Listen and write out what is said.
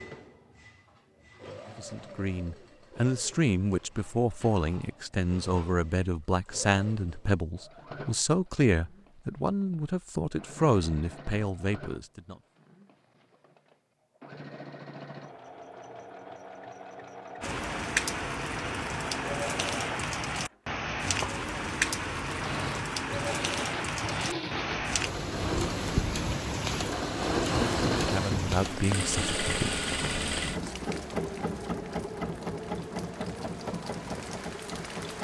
Magnificent green, and the stream, which before falling extends over a bed of black sand and pebbles, was so clear that one would have thought it frozen if pale vapors did not. Without being suffocated.